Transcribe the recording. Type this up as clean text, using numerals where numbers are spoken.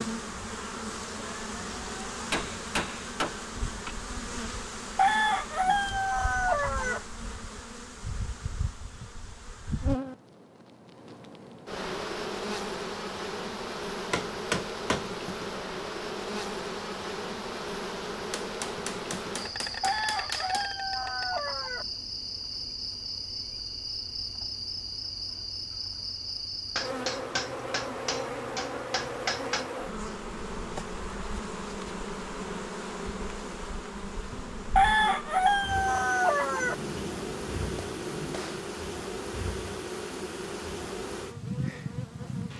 (no speech)